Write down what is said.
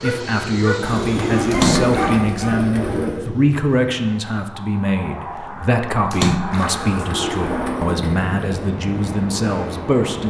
If after your copy has itself been examined, 3 corrections have to be made, that copy must be destroyed. As mad as the Jews themselves burst